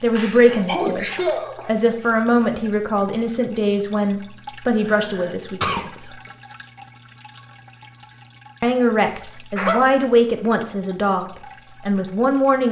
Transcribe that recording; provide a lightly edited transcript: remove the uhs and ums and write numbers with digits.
There was a break in his voice, as if for a moment he recalled innocent days when... But he brushed away the sweeping guilt. Sprang erect, as wide awake at once as a dog, and with one warning